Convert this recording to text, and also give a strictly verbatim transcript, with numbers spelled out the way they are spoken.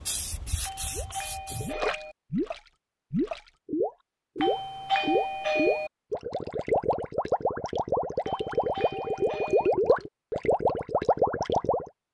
(no speech)